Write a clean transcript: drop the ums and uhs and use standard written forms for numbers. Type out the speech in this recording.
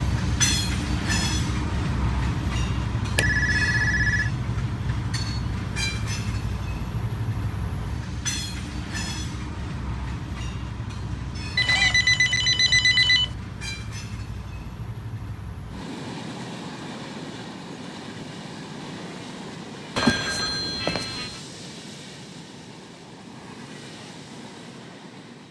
(no speech)